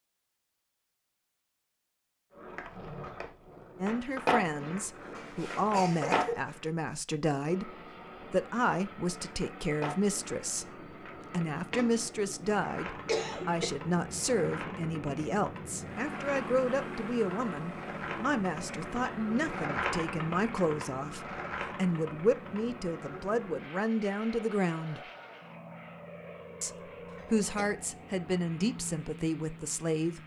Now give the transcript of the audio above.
and her friends, who all met after Master died, that I was to take care of Mistress, and after Mistress died, I should not serve anybody else. After I growed up to be a woman, my master thought nothing of taking my clothes off, and would whip me till the blood would run down to the ground. Whose hearts had been in deep sympathy with the slave,